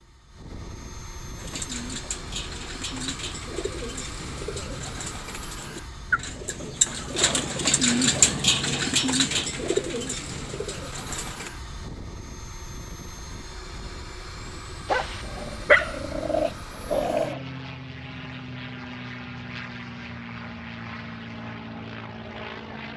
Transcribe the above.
(no speech)